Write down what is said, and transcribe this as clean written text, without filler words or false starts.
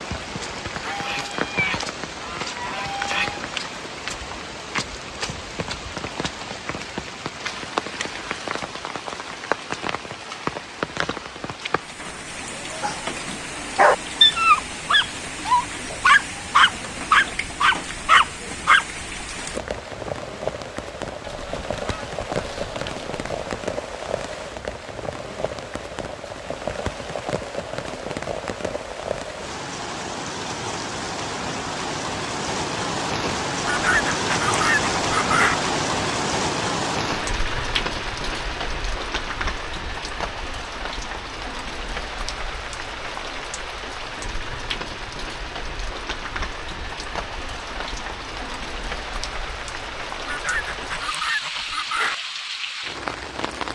(no speech)